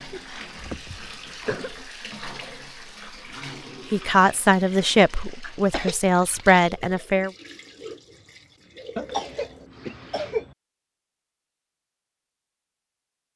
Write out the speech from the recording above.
He caught sight of the ship with her sails spread and a fair...